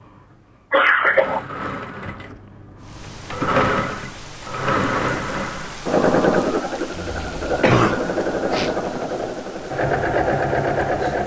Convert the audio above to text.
(no speech)